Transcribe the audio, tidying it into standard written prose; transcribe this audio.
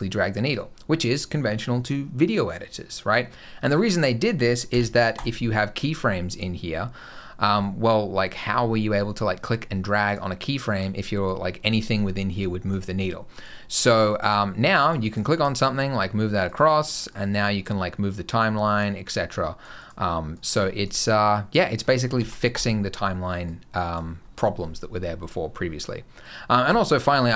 drag the needle, which is conventional to video editors, right? And the reason they did this is that if you have keyframes in here, well, like how were you able to like click and drag on a keyframe if you're like anything within here would move the needle? So now you can click on something, like move that across, and now you can like move the timeline, etc. So it's yeah, it's basically fixing the timeline problems that were there previously. And also finally,